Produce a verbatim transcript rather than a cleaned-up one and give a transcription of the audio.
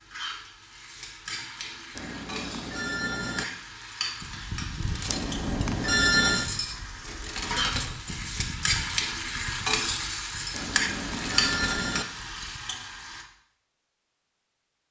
(no speech)